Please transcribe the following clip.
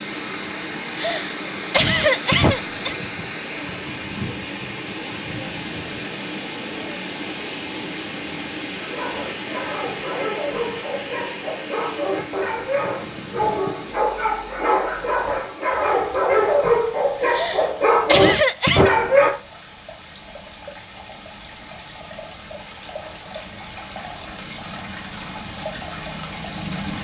(no speech)